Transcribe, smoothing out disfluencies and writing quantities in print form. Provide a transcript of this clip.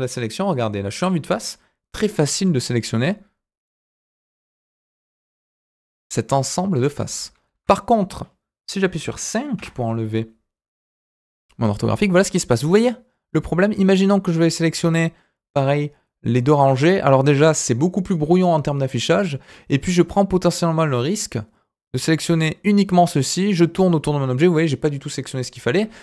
la sélection, regardez, là je suis en vue de face, très facile de sélectionner cet ensemble de faces. Par contre, si j'appuie sur 5 pour enlever mon orthographique, voilà ce qui se passe. Vous voyez le problème? Imaginons que je vais sélectionner, pareil, les deux rangées. Alors déjà, c'est beaucoup plus brouillon en termes d'affichage. Et puis je prends potentiellement le risque de sélectionner uniquement ceci. Je tourne autour de mon objet. Vous voyez, j'ai pas du tout sélectionné ce qu'il fallait.